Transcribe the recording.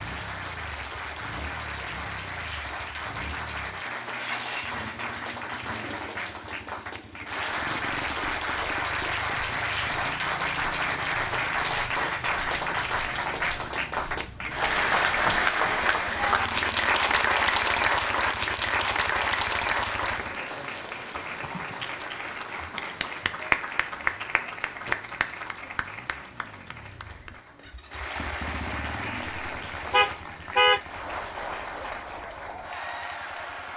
(no speech)